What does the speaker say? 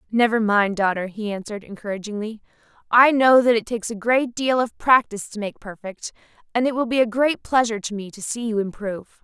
"Never mind, daughter," he answered encouragingly. "I know that it takes a great deal of practice to make perfect, and it will be a great pleasure to me to see you improve."